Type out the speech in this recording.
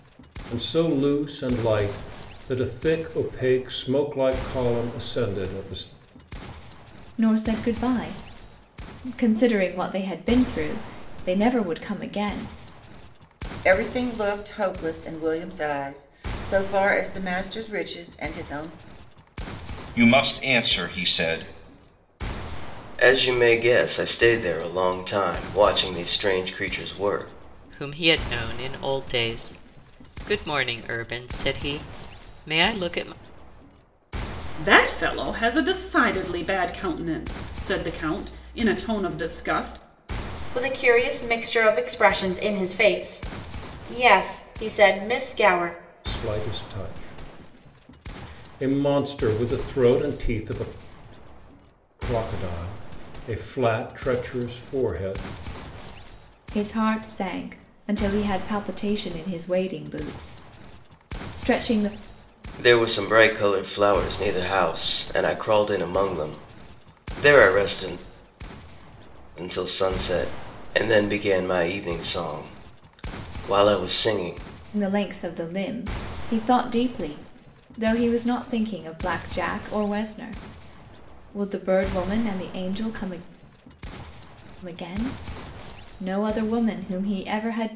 and so loose and light that a thick, opaque, smoke-like column ascended at the... Nor said goodbye. Considering what they had been through, they never would come again. Everything looked hopeless in William's eyes, so far as the master's riches and his own. You must answer, he said. As you may guess, I stayed there a long time, watching these strange creatures work. Whom he had known in old days. Good morning, Urban, said he. May I look at my... That fellow has a decidedly bad countenance, said the Count, in a tone of disgust, with a curious mixture of expressions in his face. Yes, he said, Miss Gower. Slightest touch. A monster with the throat and teeth of a crocodile, a flat, treacherous forehead. His heart sank until he had palpitation in his wading boots. Stretching the... There were some bright-colored flowers near the house, and I crawled in among them. There I rested until sunset, and then began my evening song. While I was singing, in the length of the limb, he thought deeply, though he was not thinking of Black Jack or Wesner. Would the bird woman and the angel come again? No other woman whom he ever had